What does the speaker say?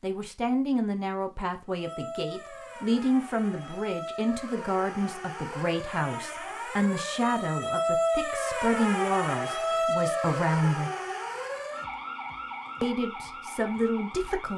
They were standing in the narrow pathway of the gate leading from the bridge into the gardens of the great house, and the shadow of the thick spreading laurels was around them. It made it some little difficult